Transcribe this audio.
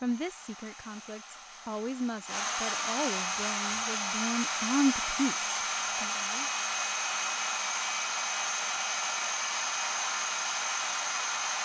From this secret conflict, always muzzled, but always willing, was born armed peace.